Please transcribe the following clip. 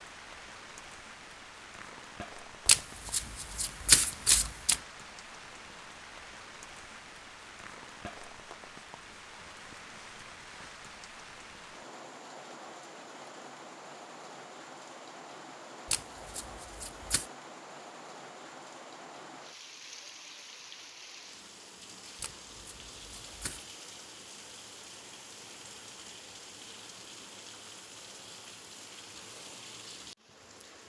(no speech)